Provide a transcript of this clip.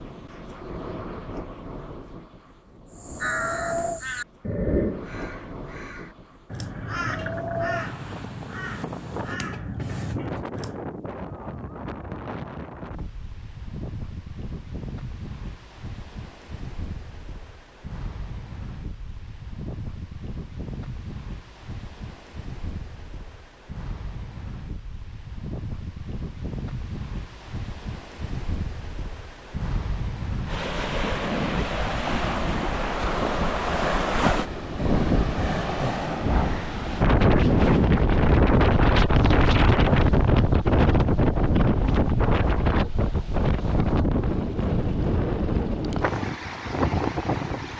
(no speech)